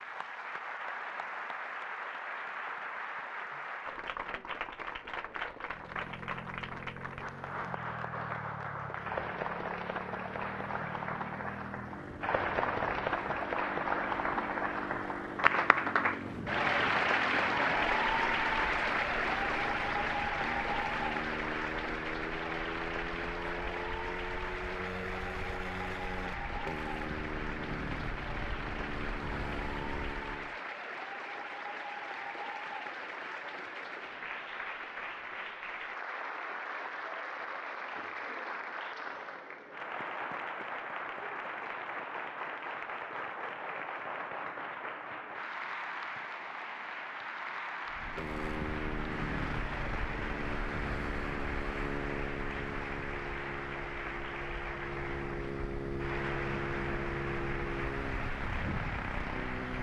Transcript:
(no speech)